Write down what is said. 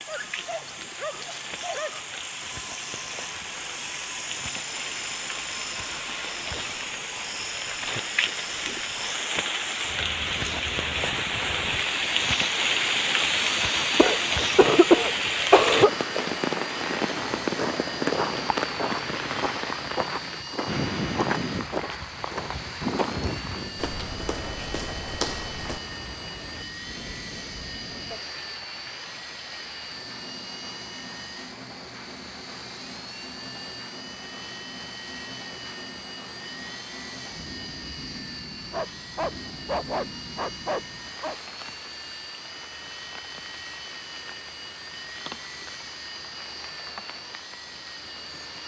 (no speech)